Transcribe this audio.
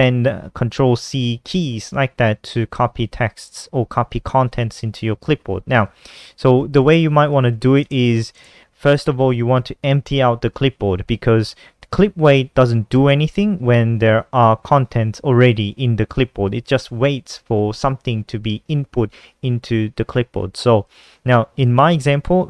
and Control-C keys like that to copy texts or copy contents into your clipboard. Now, so the way you might want to do it is, first of all, you want to empty out the clipboard, because clip wait doesn't do anything when there are contents already in the clipboard. It just waits for something to be input into the clipboard. So now in my example,